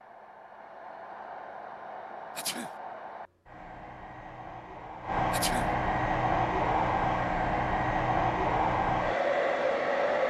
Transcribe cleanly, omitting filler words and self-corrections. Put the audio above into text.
(no speech)